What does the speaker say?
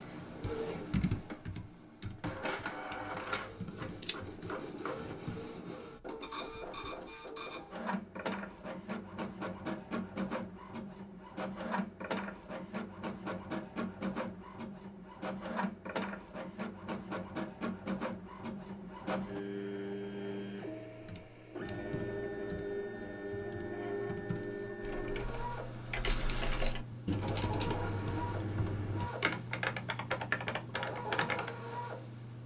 (no speech)